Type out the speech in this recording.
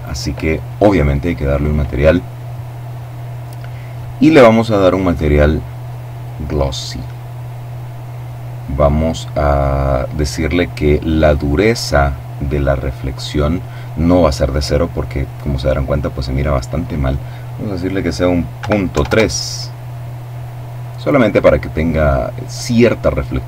así que obviamente hay que darle un material, y le vamos a dar un material glossy. Vamos a decirle que la dureza de la reflexión no va a ser de 0 porque, como se darán cuenta, pues se mira bastante mal. Vamos a decirle que sea un 0.3, solamente para que tenga cierta reflexión.